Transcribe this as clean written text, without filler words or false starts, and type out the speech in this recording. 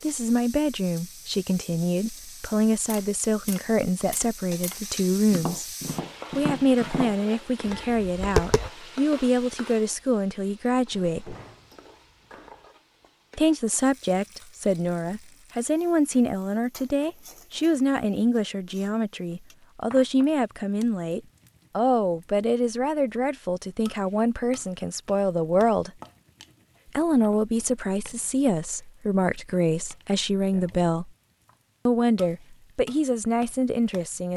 "This is my bedroom," she continued, pulling aside the silken curtains that separated the two rooms. "We have made a plan, and if we can carry it out, you will be able to go to school until you graduate." "Change the subject," said Nora. "Has anyone seen Eleanor today? She was not in English or geometry, although she may have come in late." "Oh, but it is rather dreadful to think how one person can spoil the world." "Eleanor will be surprised to see us," remarked Grace as she rang the bell. "No wonder, but he's as nice and interesting